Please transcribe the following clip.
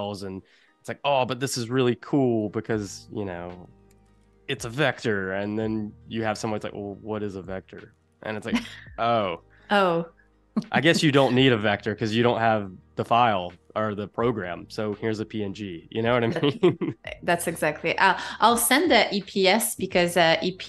and it's like, oh, but this is really cool because, you know, it's a vector. And then you have someone that's like, well, what is a vector? And it's like, oh, I guess you don't need a vector because you don't have the file or the program. So here's a PNG. You know what I mean? That's exactly. I'll send the EPS because EPS